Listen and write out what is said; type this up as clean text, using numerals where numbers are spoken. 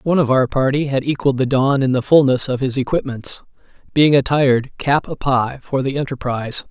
One of our party had equaled the Dawn in the fullness of his equipments, being attired cap a pie for the enterprise.